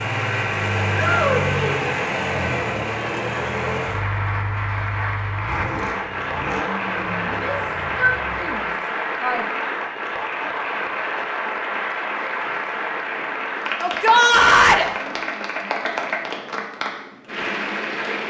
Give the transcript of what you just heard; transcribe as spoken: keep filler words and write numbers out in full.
Oh, God!